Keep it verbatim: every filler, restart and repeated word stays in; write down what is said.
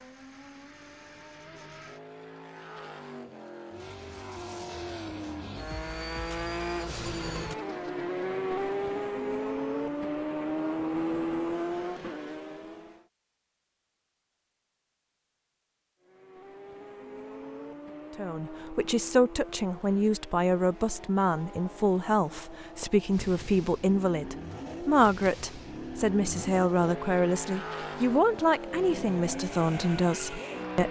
Tone, which is so touching when used by a robust man in full health, speaking to a feeble invalid. "Margaret," said Missus Hale rather querulously, "you won't like anything Mister Thornton does."